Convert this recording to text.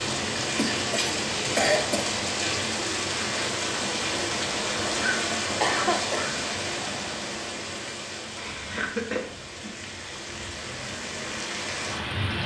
(no speech)